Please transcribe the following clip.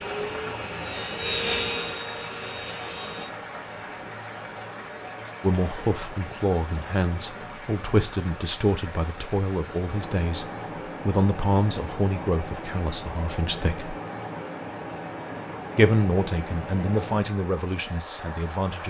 were more hoof and claw than hands, all twisted and distorted by the toil of all his days, with on the palms a horny growth of callus a half-inch thick. Given nor taken, and in the fighting the revolutionists had the advantage